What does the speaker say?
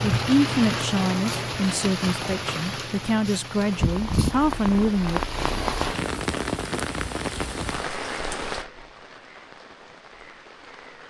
With infinite shyness and circumspection, the Countess gradually, half unwillingly,